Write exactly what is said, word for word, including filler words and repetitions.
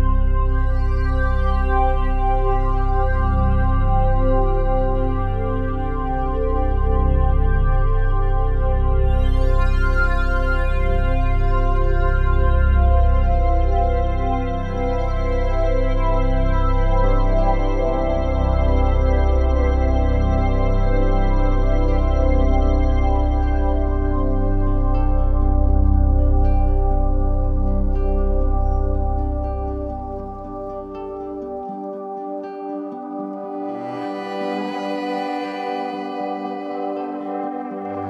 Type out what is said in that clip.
(no speech)